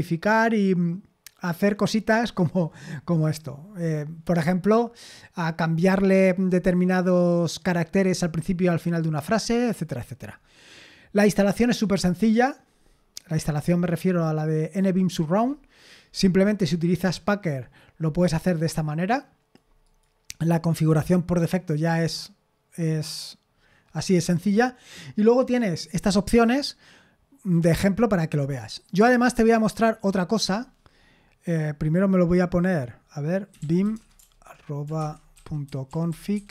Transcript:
modificar y hacer cositas como esto. Por ejemplo, a cambiarle determinados caracteres al principio y al final de una frase, etcétera, etcétera. La instalación es súper sencilla. La instalación me refiero a la de NBeam Surround. Simplemente si utilizas Packer lo puedes hacer de esta manera. La configuración por defecto ya es así de sencilla. Y luego tienes estas opciones de ejemplo para que lo veas. Yo además te voy a mostrar otra cosa. Primero me lo voy a poner, a ver, beam.config